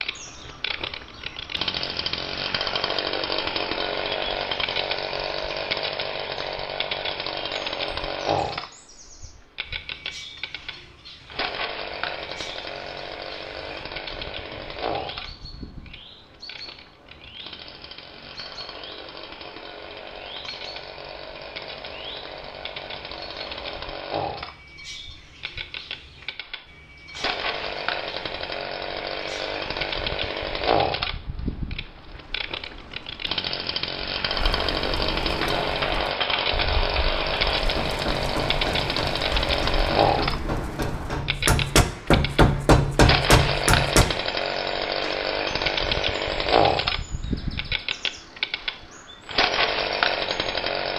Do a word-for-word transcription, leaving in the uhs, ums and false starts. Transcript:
(no speech)